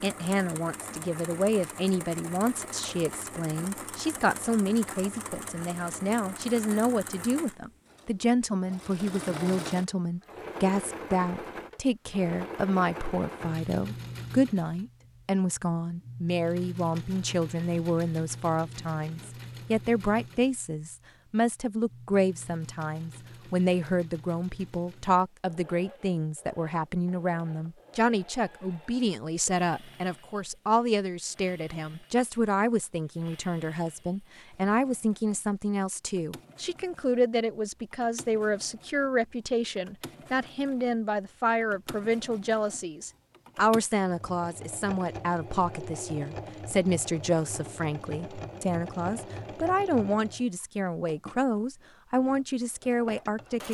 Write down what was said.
Aunt Hannah wants to give it away if anybody wants it, she explained. She's got so many crazy quilts in the house now, she doesn't know what to do with them. The gentleman, for he was a real gentleman, gasped out, "Take care of my poor Fido. Good night," and was gone. Merry, romping children they were in those far-off times, yet their bright faces must have looked grave sometimes when they heard the grown people talk of the great things that were happening around them. Johnny Chuck obediently sat up, and of course all the others stared at him. "Just what I was thinking," returned her husband, "and I was thinking of something else too." She concluded that it was because they were of secure reputation, not hemmed in by the fire of provincial jealousies. "Our Santa Claus is somewhat out of pocket this year," said Mr. Joseph frankly. "Santa Claus? But I don't want you to scare away crows. I want you to scare away Arctic